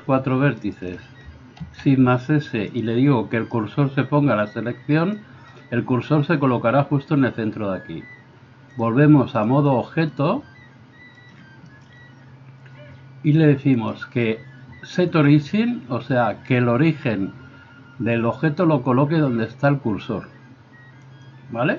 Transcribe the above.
4 vértices, Shift más S, y le digo que el cursor se ponga a la selección, el cursor se colocará justo en el centro de aquí. Volvemos a modo objeto y le decimos que Set Origin, o sea, que el origen del objeto lo coloque donde está el cursor, ¿vale?